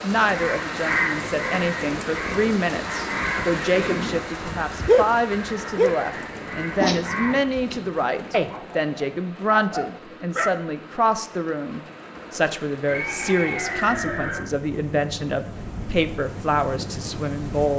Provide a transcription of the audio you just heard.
Neither of the gentlemen said anything for 3 minutes, though Jacob shifted perhaps 5 inches to the left, and then as many to the right. Then Jacob grunted, and suddenly crossed the room. Such were the very serious consequences of the invention of paper flowers to swim in bowls.